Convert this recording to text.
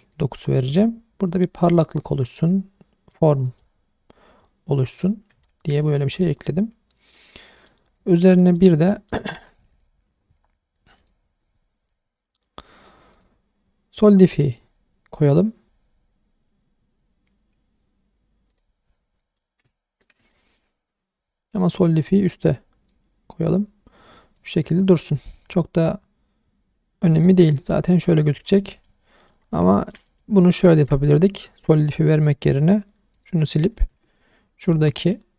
dokusu vereceğim. Burada bir parlaklık oluşsun. Form oluşsun diye böyle bir şey ekledim. Üzerine bir de Solidify koyalım. Ama Solidify'yi üste koyalım. Bu şekilde dursun. Çok da önemli değil. Zaten şöyle gözükecek. Ama bunu şöyle yapabilirdik. Solidify vermek yerine şunu silip şuradaki